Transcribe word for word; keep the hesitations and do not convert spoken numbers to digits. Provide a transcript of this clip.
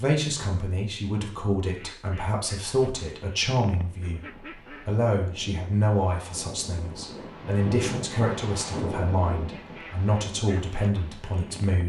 Vivacious company, she would have called it, and perhaps have thought it, a charming view. Alone, she had no eye for such things, an indifference characteristic of her mind, and not at all dependent upon its mood.